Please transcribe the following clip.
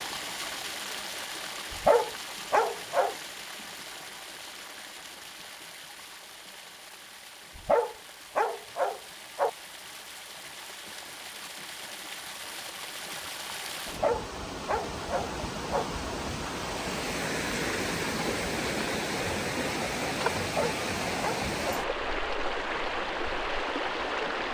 (no speech)